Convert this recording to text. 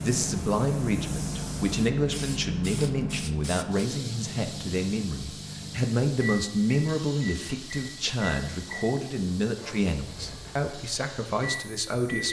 This sublime regiment, which an Englishman should never mention without raising his hat to their memory, had made the most memorable and effective charge recorded in military annals. We sacrificed to this odious